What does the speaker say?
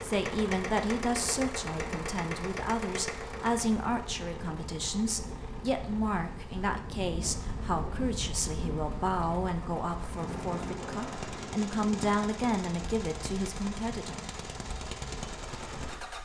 Say even that he does certainly contend with others as in archery competitions, yet mark in that case how courteously he will bow and go up for the forfeit cup, and come down again and give it to his competitor.